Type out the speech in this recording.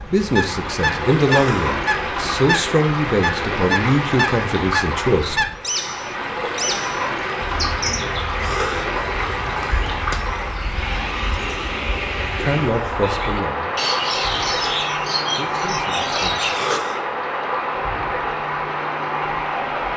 Business success in the long run is so strongly based upon mutual confidence and trust. Cannot prosper long. So it takes a response.